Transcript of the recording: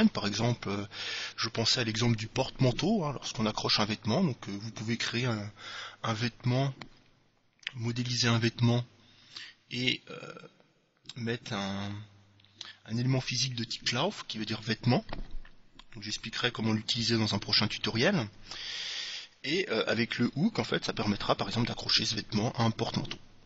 Par exemple, je pensais à l'exemple du porte-manteau, lorsqu'on accroche un vêtement. Donc vous pouvez créer un vêtement, modéliser un vêtement et mettre un élément physique de type Lauf, qui veut dire vêtement. J'expliquerai comment l'utiliser dans un prochain tutoriel. Et avec le hook, en fait, ça permettra par exemple d'accrocher ce vêtement à un porte-manteau.